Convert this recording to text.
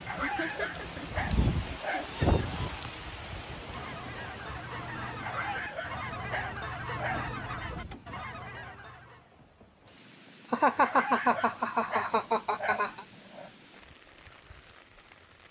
(no speech)